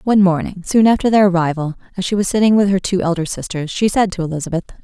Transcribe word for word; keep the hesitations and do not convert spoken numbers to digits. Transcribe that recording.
One morning, soon after their arrival, as she was sitting with her two elder sisters, she said to Elizabeth,